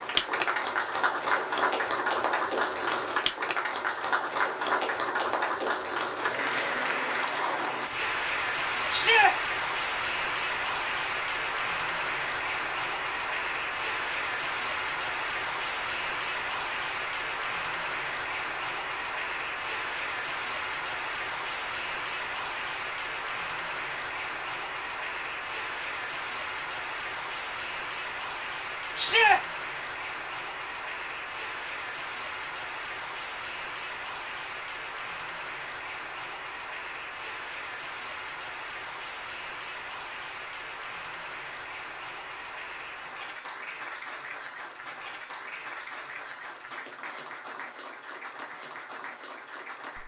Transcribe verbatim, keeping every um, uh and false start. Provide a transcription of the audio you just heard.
Shit! Shit!